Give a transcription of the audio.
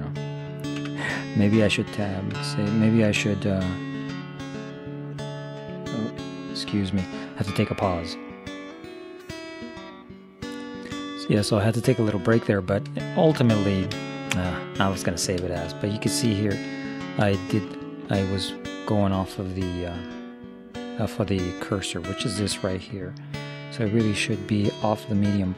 Maybe I should tab. Maybe I should. Oh, excuse me. I have to take a pause. Yeah, so I had to take a little break there, but ultimately, I was gonna save it as. But you can see here, I was going off of the cursor, which is this right here. So it really should be off the medium